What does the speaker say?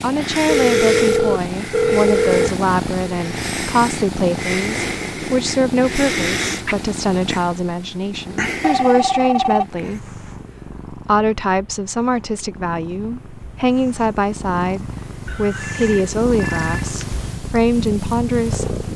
On a chair lay a broken toy, one of those elaborate and costly playthings which serve no purpose but to stun a child's imagination. Others were a strange medley. Autotypes of some artistic value, hanging side by side with hideous oleographs, framed in ponderous